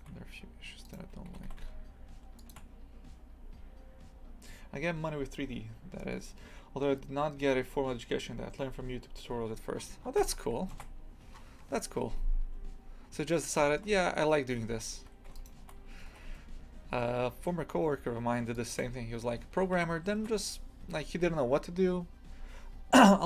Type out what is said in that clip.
There are a few issues that I don't like. I get money with 3D, that is. Although I did not get a formal education that I learned from YouTube tutorials at first. Oh, that's cool. That's cool. So just decided, yeah, I like doing this. A former coworker of mine did the same thing. He was like a programmer, then just like he didn't know what to do.